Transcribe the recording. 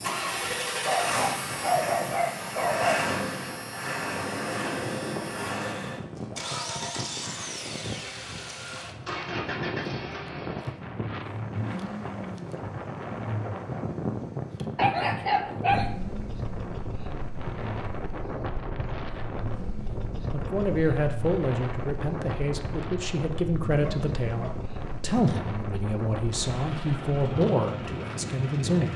Guinevere had full leisure to repent the haste with which she had given credit to the tale. Tell him, reading of what he saw, he forbore to ask him concerning